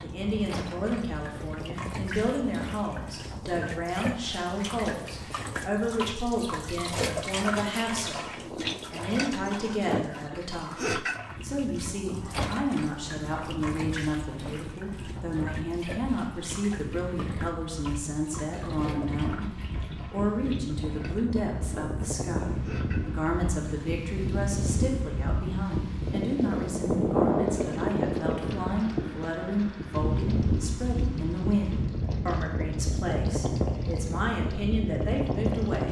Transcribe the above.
Indians of Northern California, in building their homes, dug round, shallow holes, over which holes were bent in the form of a half circle, and then tied together at the top. So you see, I am not shut out from the region of the beautiful, though my hand cannot perceive the brilliant colors in the sunset or on the mountain, or reach into the blue depths of the sky. The garments of the victory thrust stiffly out behind, and do not resemble garments that I have felt flying, fluttering, folding, spreading in the wind. Farmer Green's place. It's my opinion that they've moved away